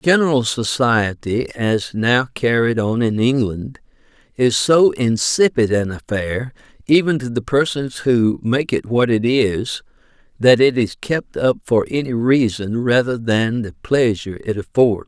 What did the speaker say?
General society, as now carried on in England, is so insipid an affair, even to the persons who make it what it is, that it is kept up for any reason rather than the pleasure it affords.